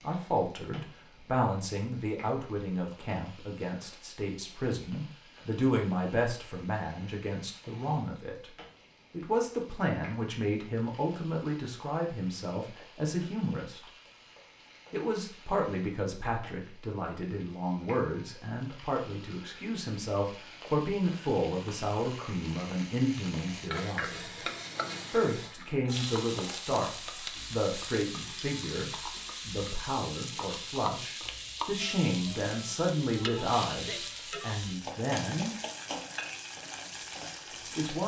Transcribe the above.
I faltered, balancing the outwitting of camp against State's prison, the doing my best for Madge against the wrong of it. It was the plan which made him ultimately describe himself as a humorist. It was partly because Patrick delighted in long words, and partly to excuse himself for being full of the sour cream of an inhuman curiosity. First came the little start, the straightened figure, the pallor or flush, the shamed and suddenly lit eyes, and then... It was